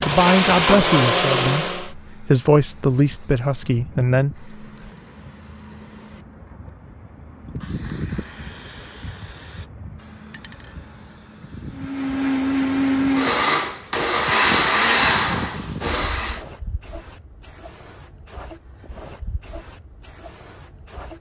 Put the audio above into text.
Goodbye and God bless you, said he, his voice the least bit husky, and then...